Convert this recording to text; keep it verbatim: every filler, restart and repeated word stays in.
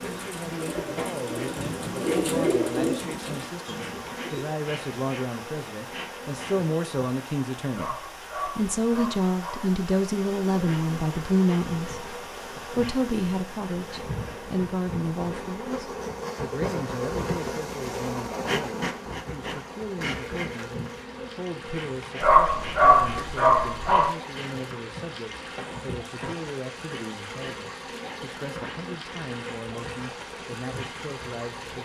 His eye rested longer on the president, and still more so on the king's attorney. And so we jogged into dozy little Lebanon by the Blue Mountains, where Toby had a cottage and a garden of all fruits. The gradings are every day carefully examined by the things peculiar proposals and cold, pitiless expressions and to have the intelligence of women over their subjects for their peculiar activities and characters, expressed a hundred times more emotion than that which characterized